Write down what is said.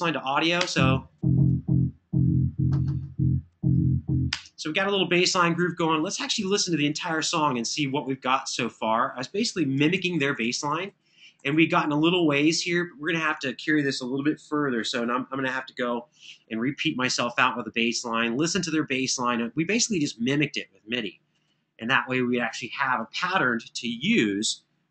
only to audio, so we've got a little bass line groove going. Let's actually listen to the entire song and see what we've got so far. I was basically mimicking their bass line, and we've gotten a little ways here, but we're going to have to carry this a little bit further. So now I'm going to have to go and repeat myself out with the bass line, listen to their bass line. We basically just mimicked it with MIDI. And that way we actually have a pattern to use